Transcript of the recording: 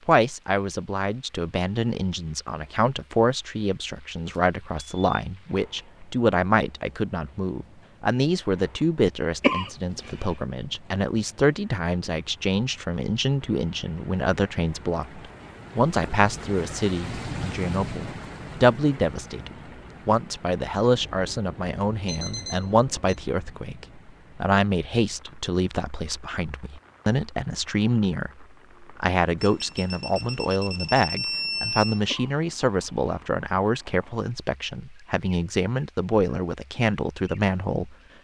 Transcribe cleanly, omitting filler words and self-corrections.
Twice, I was obliged to abandon engines on account of forestry obstructions right across the line, which, do what I might, I could not move. And these were the 2 bitterest incidents of the pilgrimage, and at least 30 times I exchanged from engine to engine when other trains blocked. Once I passed through a city, Adrianople, doubly devastated, once by the hellish arson of my own hand, and once by the earthquake, and I made haste to leave that place behind me. In it and a stream near. I had a goat skin of almond oil in the bag, and found the machinery serviceable after an hour's careful inspection, having examined the boiler with a candle through the manhole,